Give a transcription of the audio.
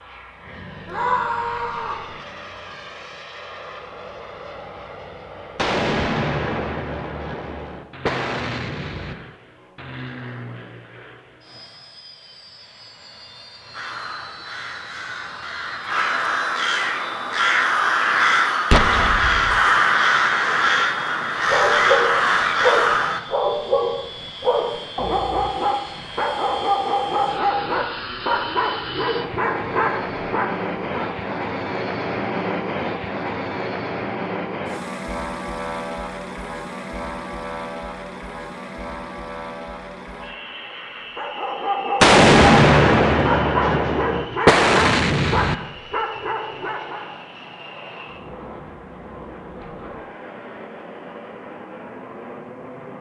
(no speech)